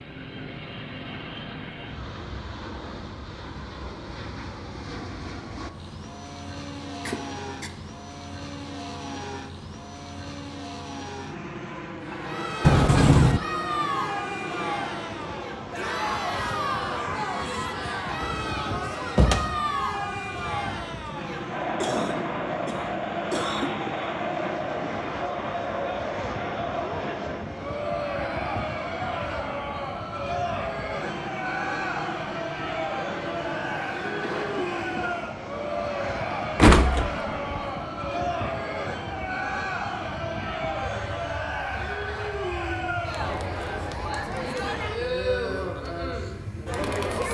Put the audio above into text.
(no speech)